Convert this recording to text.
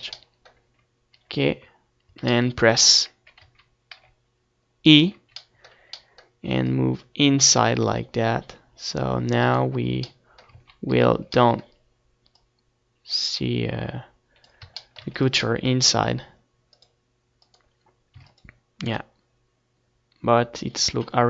okay, and press E and move inside like that. So now we don't see the cursor inside. Yeah, but it's look